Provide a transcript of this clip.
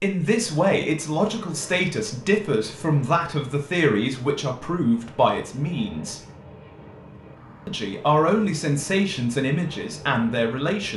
In this way, its logical status differs from that of the theories which are proved by its means. Are only sensations and images and their relations.